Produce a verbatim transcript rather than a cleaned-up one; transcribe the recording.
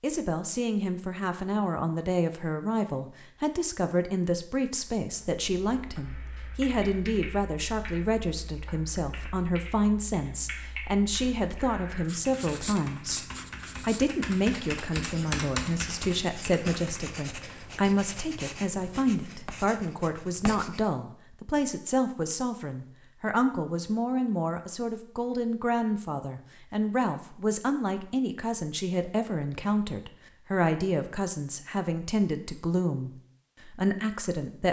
Isabel, seeing him for half an hour on the day of her arrival, had discovered in this brief space that she liked him. He had indeed rather sharply registered himself on her fine sense, and she had thought of him several times. "I didn't make your country, my lord," Missus Touchett said majestically. "I must take it as I find it." Gardencourt was not dull. The place itself was sovereign. Her uncle was more and more a sort of golden grandfather, and Ralph was unlike any cousin she had ever encountered, her idea of cousins having tended to gloom. An accident that